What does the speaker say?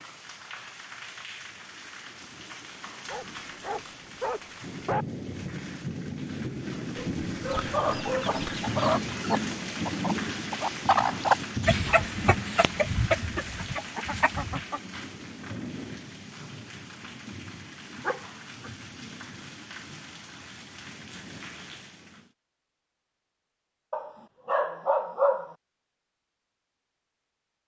(no speech)